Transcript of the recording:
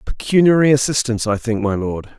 Pecuniary assistance, I think, my lord.